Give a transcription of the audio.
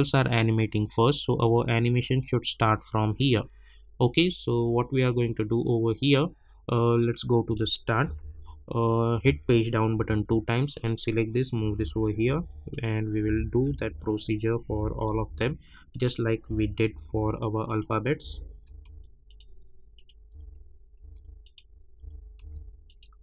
are animating first, so our animation should start from here. Okay, so what we are going to do over here, let's go to the start, hit page down button 2 times and select this, move this over here, and we will do that procedure for all of them just like we did for our alphabets.